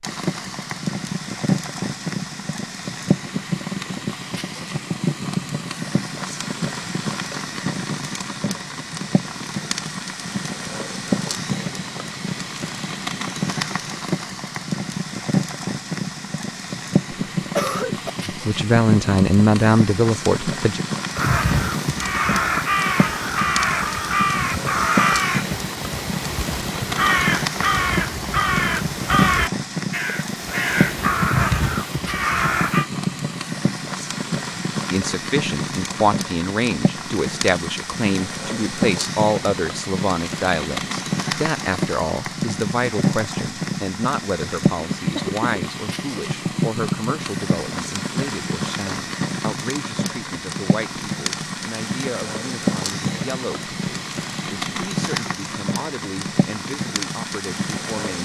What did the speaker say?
Which Valentine and Madame de Villefort fidget. Insufficient in quantity and range to establish a claim to replace all other Slavonic dialects. That, after all, is the vital question, and not whether her policy is wise or foolish, or her commercial developments inflated or sound. Outrageous treatment of the white people, an idea of unifying the yellow people, is pretty certain to become audibly and visibly operative before many